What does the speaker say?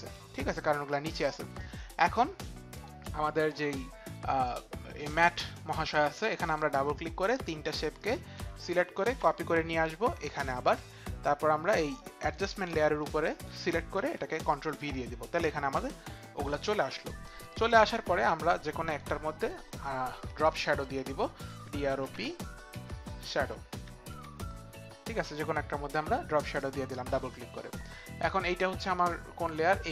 আছে, ঠিক আছে, কারণ ওগুলা নিচে আছে। এখন আমাদের যেই ম্যাট মহাশয় আছে এখানে আমরা ডাবল ক্লিক করে 3টা শেপকে সিলেক্ট করে কপি করে নিয়ে আসবো এখানে আবার। তারপর আমরা এই অ্যাডজাস্টমেন্ট লেয়ারের উপরে সিলেক্ট করে এটাকে কন্ট্রোল ভি দিয়ে দিব, তাহলে এখানে আমাদের ওগুলা চলে আসলো। চলে আসার পরে আমরা যে কোনো একটার মধ্যে ড্রপ শ্যাডো দিয়ে দিব, DROP শ্যাডো, ঠিক আছে, যে কোনো একটার মধ্যে আমরা ড্রপ শ্যাডো দিয়ে দিলাম ডাবল ক্লিক করে। এখন এইটা হচ্ছে আমার কোন লেয়ার,